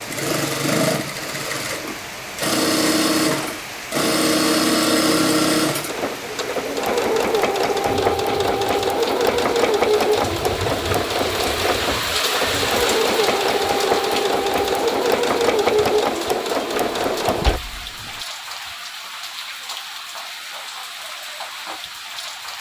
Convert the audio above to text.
(no speech)